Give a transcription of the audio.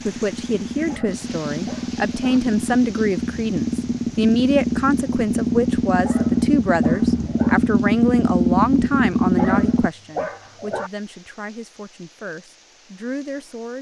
with which he adhered to his story obtained him some degree of credence, the immediate consequence of which was that the two brothers, after wrangling a long time on the knotty question, which of them should try his fortune first, drew their swords